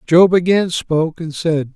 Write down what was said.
Job again spoke and said,